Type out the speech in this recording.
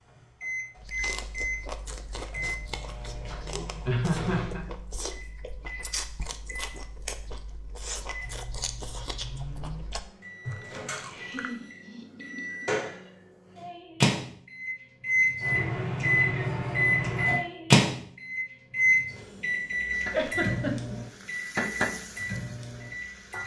(no speech)